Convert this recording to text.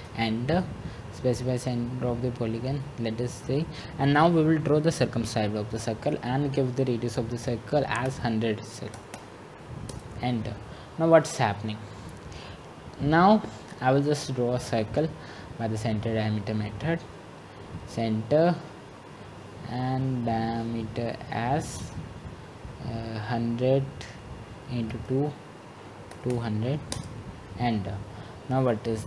and specify center of the polygon, let us say, and now we will draw the circumside of the circle and give the radius of the circle as 100 itself. Enter. Now what's happening? Now I will just draw a circle by the center diameter method. Center and diameter as 100 into 200. Enter. Now what is